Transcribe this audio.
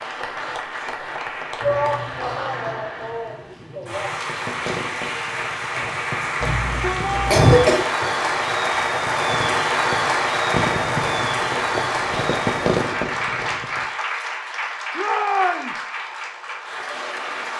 (no speech)